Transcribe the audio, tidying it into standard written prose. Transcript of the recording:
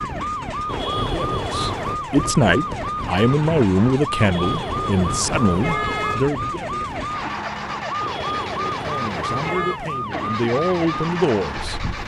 It's night. I am in my room with a candle, and suddenly they all open the doors.